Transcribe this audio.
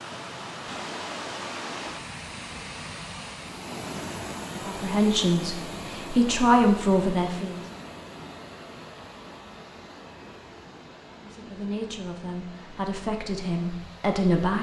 Apprehensions, he triumphed over their fears. The nature of them had affected him, and in a back